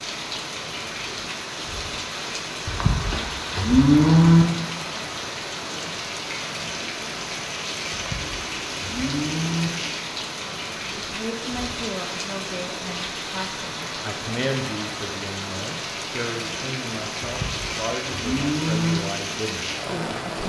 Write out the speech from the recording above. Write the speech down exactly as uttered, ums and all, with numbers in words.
I command you for the young man, carry between myself, larger than I said you I didn't.